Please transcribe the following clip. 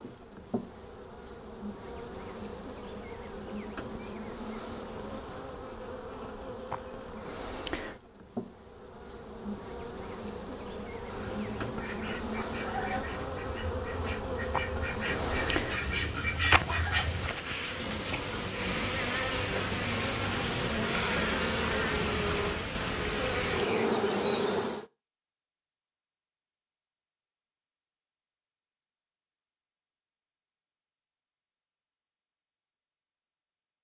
(no speech)